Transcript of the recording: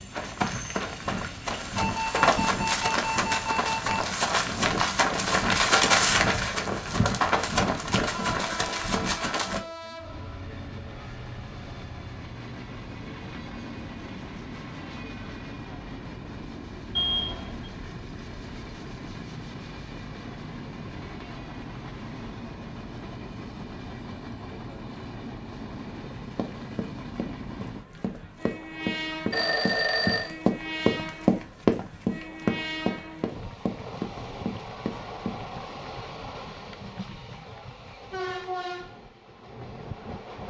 (no speech)